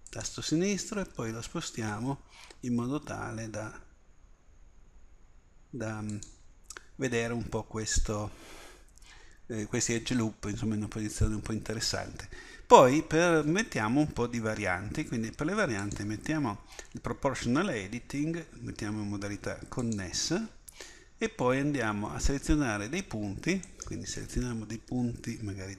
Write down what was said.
tasto sinistro e poi lo spostiamo in modo tale da vedere un po' questi edge loop, insomma, in una posizione un po' interessante. Poi mettiamo un po' di varianti, quindi per le varianti mettiamo il proportional editing, mettiamo in modalità connessa e poi andiamo a selezionare dei punti, quindi selezioniamo dei punti magari